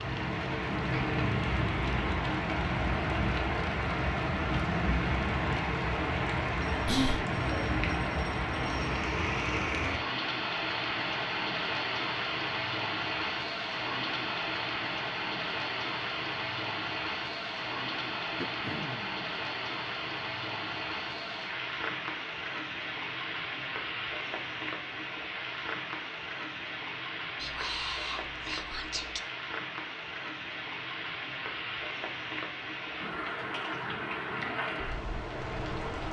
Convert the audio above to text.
(no speech)